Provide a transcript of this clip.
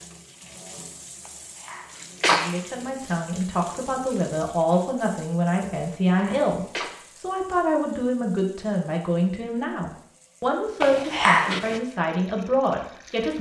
I lifted my tongue and talked about the weather all for nothing when I fancy I'm ill. So I thought I would do him a good turn by going to him now. One would serve his country by residing abroad, yet